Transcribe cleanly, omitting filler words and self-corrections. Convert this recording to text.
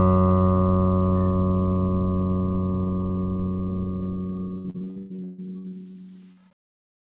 (no speech)